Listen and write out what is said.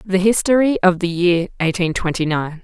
The history of the year 1829.